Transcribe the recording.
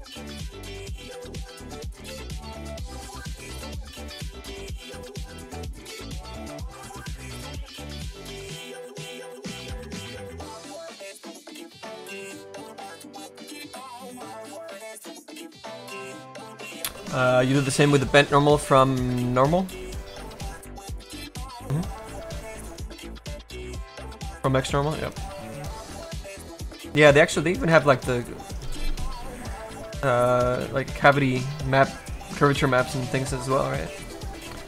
You do the same with the bent normal from normal? Mm-hmm. From X normal? Yep. Yeah, they even have like the like cavity map, curvature maps and things as well, right?